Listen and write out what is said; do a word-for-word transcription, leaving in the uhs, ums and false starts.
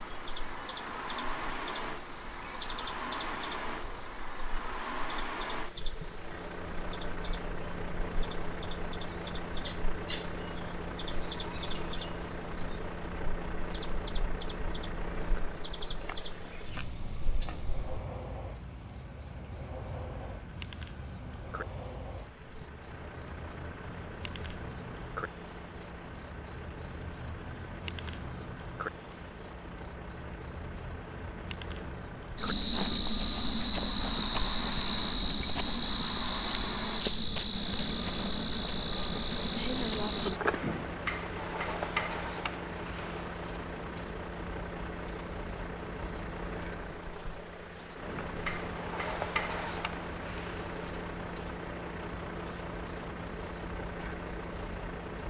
(no speech)